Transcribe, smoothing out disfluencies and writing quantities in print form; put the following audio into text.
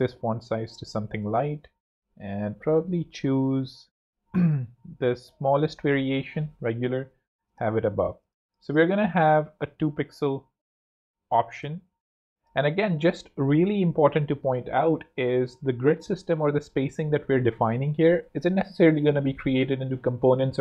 this font size to something light and probably choose the smallest variation, regular, have it above. So we're going to have a 2-pixel option. And again, just really important to point out is the grid system or the spacing that we're defining here isn't necessarily going to be created into components